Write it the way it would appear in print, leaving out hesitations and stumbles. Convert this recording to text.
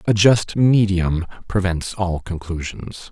A just medium prevents all conclusions.